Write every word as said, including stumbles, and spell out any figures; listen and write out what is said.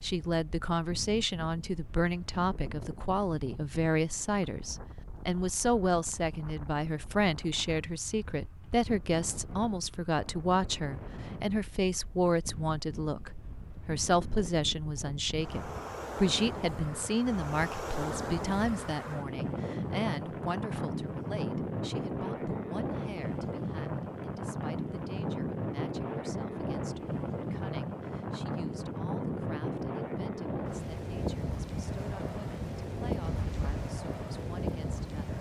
She led the conversation on to the burning topic of the quality of various ciders, and was so well seconded by her friend who shared her secret that her guests almost forgot to watch her, and her face wore its wonted look. Her self-possession was unshaken. Brigitte had been seen in the marketplace betimes that morning, and, wonderful to relate, she had bought the one hare to be had, and despite of the danger of matching herself against her own cunning, she used all the craft and inventiveness that nature has bestowed on women to play off the rival suitors one against another